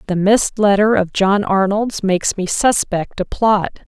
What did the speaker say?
The missed letter of John Arnold's makes me suspect a plot.